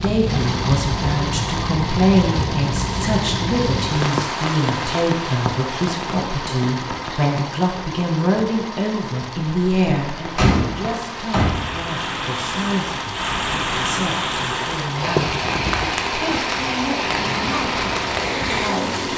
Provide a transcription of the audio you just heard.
David was about to complain against such liberties being taken with his property, when the clock began rolling over in the air and had just come across the sunset. He said to his little mother, "Don't you look at the mountains? Look at how